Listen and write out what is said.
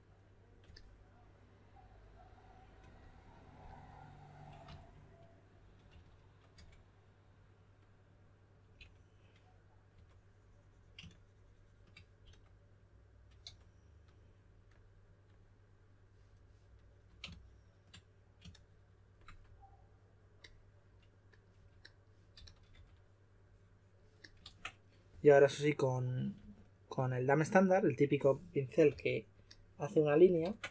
Y ahora eso sí, con el dame estándar, el típico pincel que hace una línea,